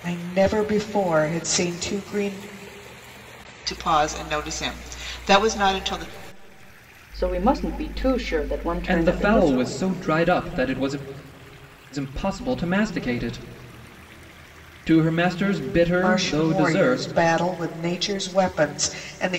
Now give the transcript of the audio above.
I never before had seen two green to pause and notice him. That was not until the... So we mustn't be too sure that one turned... And the fowl was so dried up that it was impossible to masticate it. To her master's bitter, though dessert... battle with nature's weapons, and the